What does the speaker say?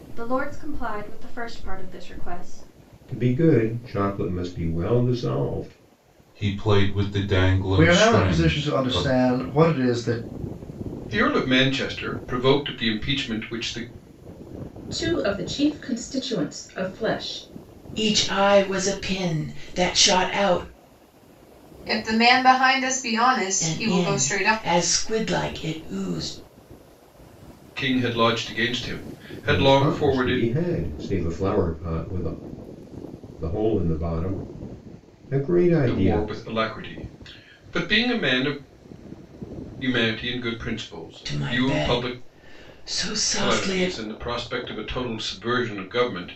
The lords complied with the first part of this request. To be good, chocolate must be well dissolved. He played with the dangling strings. We are now in a position to understand what it is that... The Earl of Manchester, provoked at the impeachment which the... 2 of the chief constituents of flesh. Each eye was a pin that shot out. If the man behind us be honest, he will go straight up. As squid-like it oozed. King had lodged against him, had long forwarded... Save a flower pot with the hole in the bottom. A great idea. The war with alacrity. But being a man of humanity and good principles, view of public... So softly and the prospect of a total subversion of government